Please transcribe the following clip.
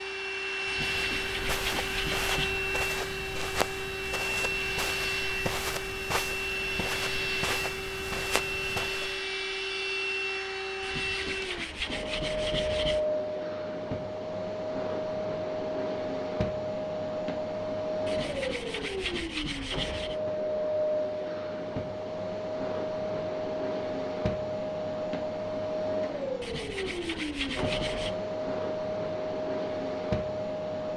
(no speech)